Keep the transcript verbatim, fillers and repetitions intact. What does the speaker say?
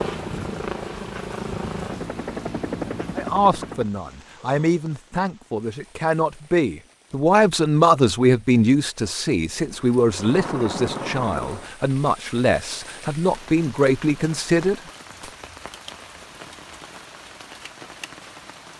I ask for none. I am even thankful that it cannot be. The wives and mothers we have been used to see since we were as little as this child, and much less, have not been greatly considered.